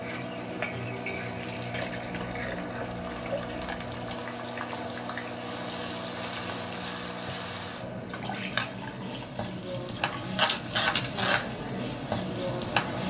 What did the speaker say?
(no speech)